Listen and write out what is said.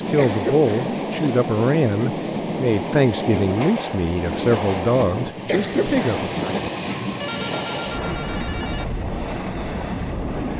killed the bull, chewed up a ram, made Thanksgiving mincemeat of several dogs, just to pick up a fight.